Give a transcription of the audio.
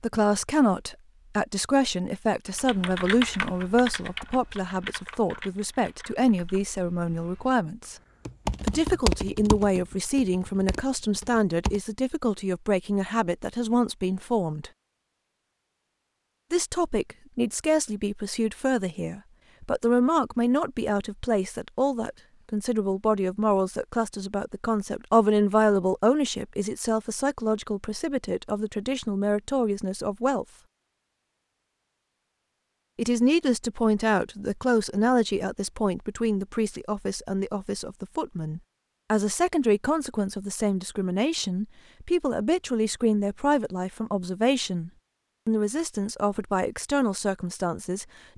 The class cannot, at discretion, effect a sudden revolution or reversal of the popular habits of thought with respect to any of these ceremonial requirements. A difficulty in the way of receding from an accustomed standard is the difficulty of breaking a habit that has once been formed. This topic need scarcely be pursued further here, but the remark may not be out of place that all that considerable body of morals that clusters about the concept of an inviolable ownership is itself a psychological precipitate of the traditional meritoriousness of wealth. It is needless to point out the close analogy at this point between the priestly office and the office of the footman. As a secondary consequence of the same discrimination, people habitually screen their private life from observation, and the resistance offered by external circumstances